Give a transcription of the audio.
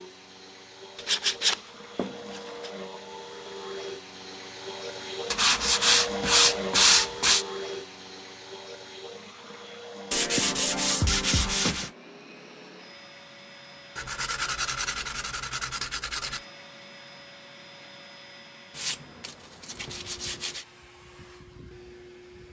(no speech)